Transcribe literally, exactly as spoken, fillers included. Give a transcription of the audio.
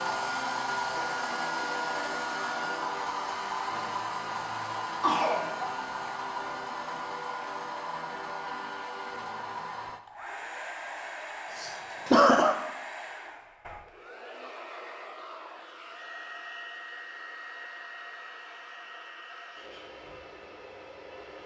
(no speech)